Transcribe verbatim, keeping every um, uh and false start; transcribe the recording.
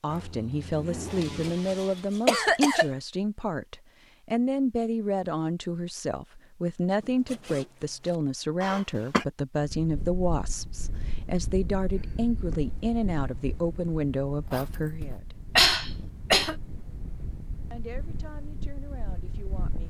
Often he fell asleep in the middle of the most interesting part, and then Betty read on to herself, with nothing to break the stillness around her but the buzzing of the wasps as they darted angrily in and out of the open window above her head. And every time you turn around if you want me,